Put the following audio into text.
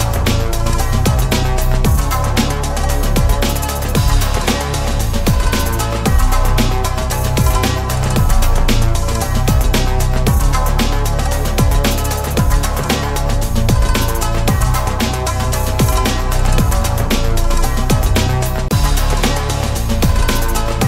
(no speech)